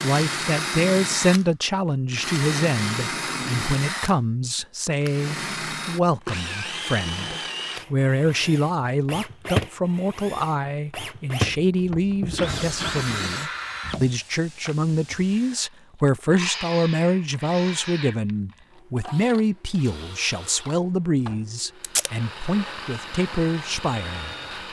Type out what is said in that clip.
Life that dares send a challenge to his end, and when it comes, say, welcome, friend. Where'er she lie, locked up from mortal eye, in shady leaves of destiny, Village church among the trees, where first our marriage vows were given, with merry peals shall swell the breeze, and point with taper spire